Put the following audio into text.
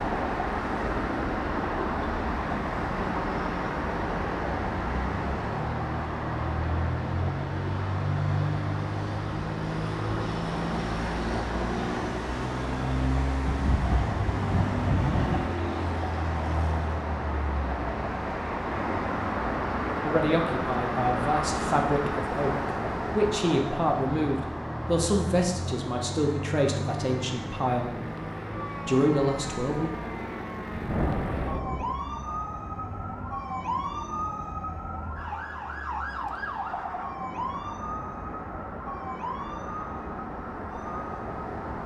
Already occupied by a vast fabric of oak, which he in part removed, though some vestiges might still be traced of that ancient pile. During the last 12 weeks.